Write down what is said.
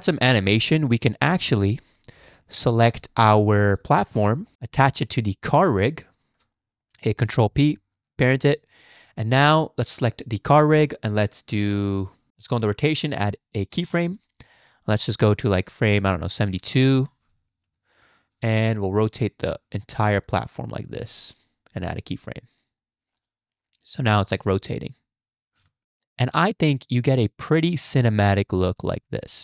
some animation, we can actually select our platform, attach it to the car rig, hit Control P, parent it. And now let's select the car rig and let's go in the rotation, add a keyframe. Let's just go to like frame, I don't know, 72. And we'll rotate the entire platform like this and add a keyframe. So now it's like rotating. And I think you get a pretty cinematic look like this.